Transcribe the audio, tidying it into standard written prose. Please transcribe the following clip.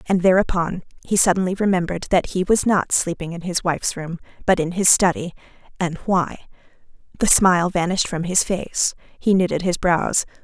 and thereupon he suddenly remembered that he was not sleeping in his wife's room, but in his study, and why. The smile vanished from his face. He knitted his brows.